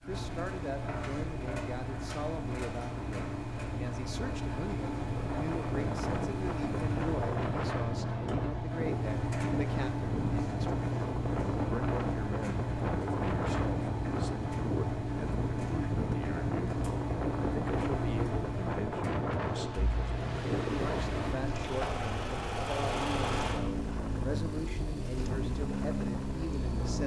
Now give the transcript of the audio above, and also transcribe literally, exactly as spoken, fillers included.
Chris started at the join the men gathered solemnly about the hill, and as he searched among them, knew a great sense of relief and joy when he saw standing at the grave there the captain of the instrument. Bring one of your men and yourself to send forward at the conclusion of the interview. I think I shall be able to convince you of the mistake of the fat, short man, resolution and anger still evident even in the